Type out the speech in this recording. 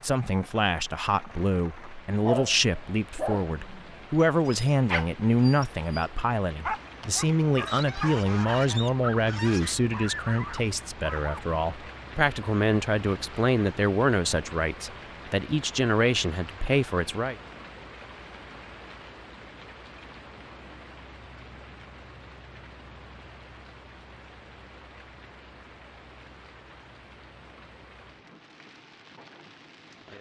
Something flashed a hot blue, and the little ship leaped forward. Whoever was handling it knew nothing about piloting. The seemingly unappealing Mars Normal ragu suited his current tastes better, after all. Practical men tried to explain that there were no such rights, that each generation had to pay for its right.